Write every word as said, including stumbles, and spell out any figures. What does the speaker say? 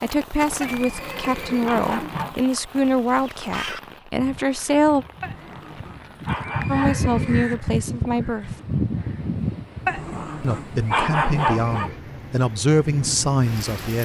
I took passage with Captain Rowe in the schooner Wildcat, and after a sail found myself near the place of my birth. I've been camping the army and observing signs of the enemy.